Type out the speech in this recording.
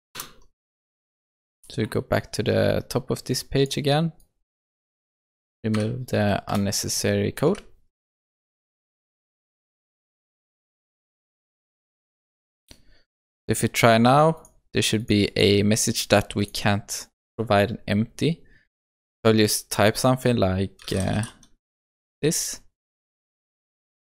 So we go back to the top of this page again. Remove the unnecessary code. If we try now, there should be a message that we can't provide an empty. So I'll just type something like this.